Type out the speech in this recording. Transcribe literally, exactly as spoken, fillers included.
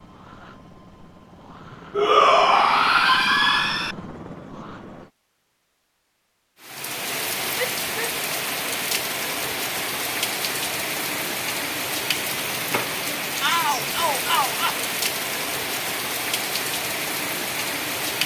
(no speech)